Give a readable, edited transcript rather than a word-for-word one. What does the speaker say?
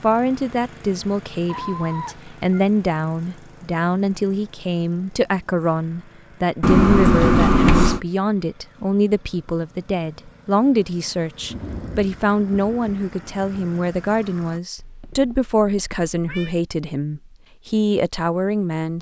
Far into that dismal cave he went, and then down, down until he came to Acheron, that dim river that has beyond it only the people of the dead. Long did he search, but he found no one who could tell him where the garden was. He stood before his cousin who hated him, he a towering man,